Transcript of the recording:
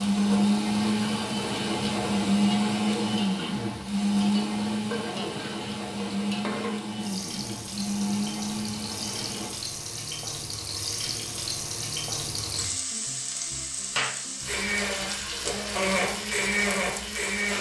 (no speech)